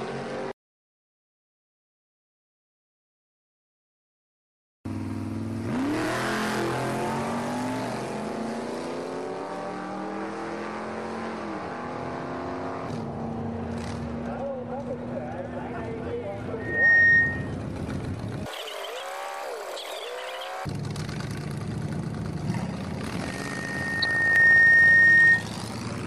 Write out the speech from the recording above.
(no speech)